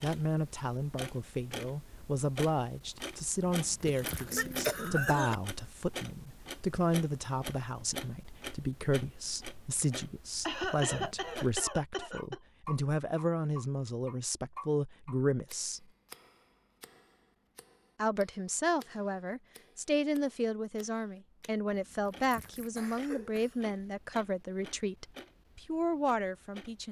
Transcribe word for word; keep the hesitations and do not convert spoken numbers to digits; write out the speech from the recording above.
that man of talent, Barkilphedro, was obliged to sit on staircases, to bow to footmen, to climb to the top of the house at night, to be courteous, assiduous, pleasant, respectful, and to have ever on his muzzle a respectful grimace. Albert himself, however, stayed in the field with his army, and when it fell back, he was among the brave men that covered the retreat. Pure water from Picenum